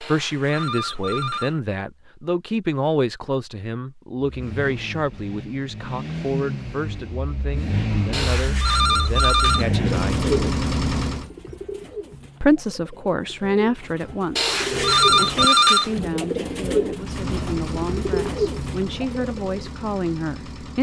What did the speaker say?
First she ran this way, then that, though keeping always close to him, looking very sharply with ears cocked forward, first at one thing, then another, then up to catch his eye. Princess, of course, ran after it at once, and she was stooping down to feel if it was hidden in the long grass, when she heard a voice calling her.